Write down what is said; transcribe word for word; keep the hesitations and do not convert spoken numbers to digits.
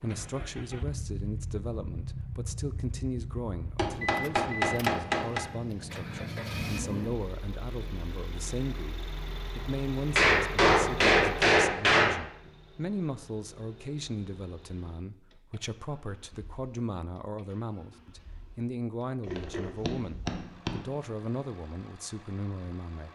when a structure is arrested in its development but still continues growing until it closely resembles a corresponding structure in some lower and adult member of the same group, it may in one sense be considered as a case of inversion. Many muscles are occasionally developed in man, which are proper to the quadrumana or other mammals, in the inguinal region of a woman, the daughter of another woman with supernumerary mammae.